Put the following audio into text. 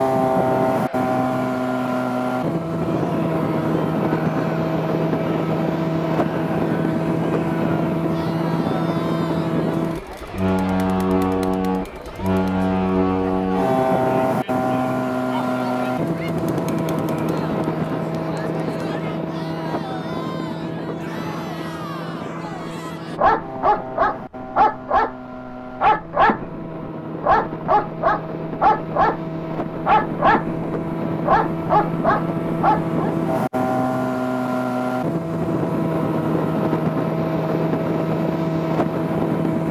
(no speech)